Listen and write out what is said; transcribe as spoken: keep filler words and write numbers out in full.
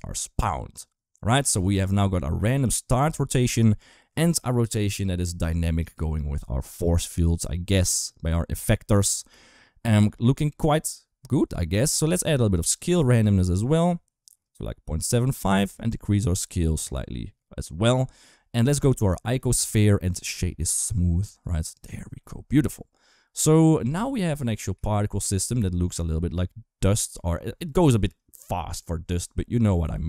are spawned. Right, so we have now got a random start rotation and a rotation that is dynamic, going with our force fields, I guess, by our effectors. Um, looking quite good, I guess. So let's add a little bit of scale randomness as well. So like zero point seven five, and decrease our scale slightly as well. And let's go to our icosphere and shade this smooth. Right, there we go, beautiful. So now we have an actual particle system that looks a little bit like dust, or it goes a bit fast for dust, but you know what I